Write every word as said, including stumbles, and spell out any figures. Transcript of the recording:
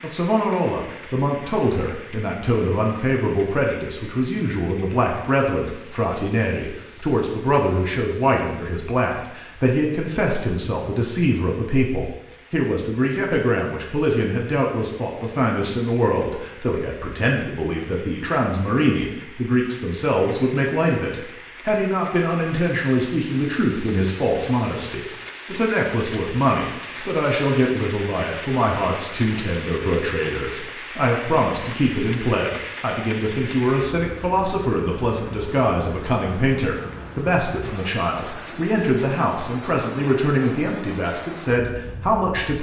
Of Savonarola the monk told her, in that tone of unfavourable prejudice which was usual in the black brethren (frati neri) towards the brother who showed white under his black, that he had confessed himself a deceiver of the people. Here was the Greek epigram which Politian had doubtless thought the finest in the world, though he had pretended to believe that the transmarini, the Greeks themselves, would make light of it. Had he not been unintentionally speaking the truth in his false modesty? It's a necklace worth money, but I shall get little by it, for my heart's too tender for a trader's. I have promised to keep it in pledge. I begin to think you are a cynic philosopher in the pleasant disguise of a cunning painter. The basket from the child re-entered the house, and presently returning with the empty basket, said, "How much to